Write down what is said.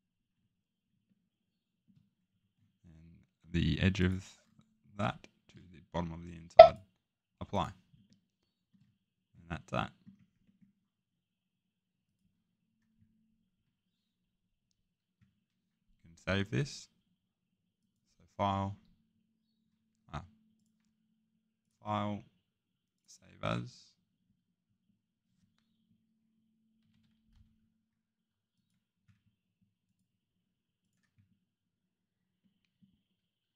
And the edge of that to the bottom of the inside. Apply. And that's that. You can save this. So file, save as.